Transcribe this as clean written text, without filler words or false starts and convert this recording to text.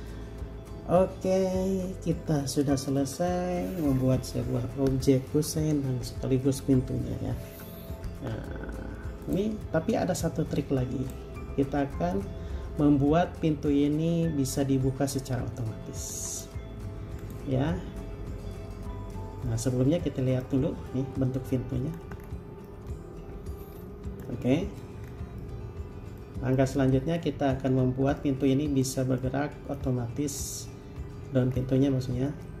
Oke, kita sudah selesai membuat sebuah objek kusen dan sekaligus pintunya ya. Nah, ini tapi ada satu trik lagi. Kita akan membuat pintu ini bisa dibuka secara otomatis ya. Nah, sebelumnya kita lihat dulu nih bentuk pintunya. Oke. Langkah selanjutnya kita akan membuat pintu ini bisa bergerak otomatis, daun pintunya maksudnya